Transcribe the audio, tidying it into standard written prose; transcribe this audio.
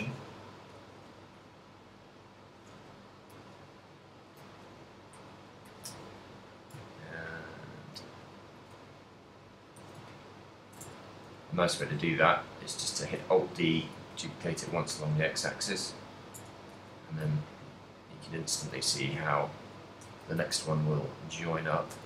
The nice way to do that is just to hit Alt-D, duplicate it once along the x-axis, and then you can instantly see how the next one will join up.